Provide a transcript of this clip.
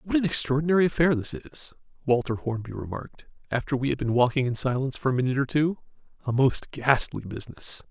"What an extraordinary affair this is," Walter Hornby remarked, after we had been walking in silence for a minute or two. "A most ghastly business."